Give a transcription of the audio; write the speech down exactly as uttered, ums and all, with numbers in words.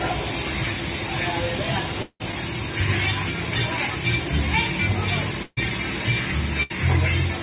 (no speech)